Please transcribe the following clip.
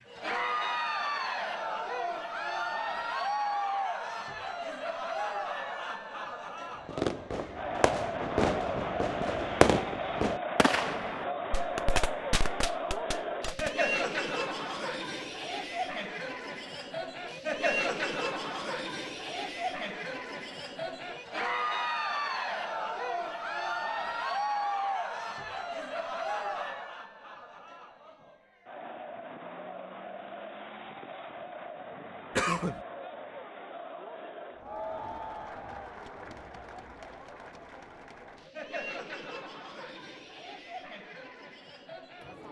(no speech)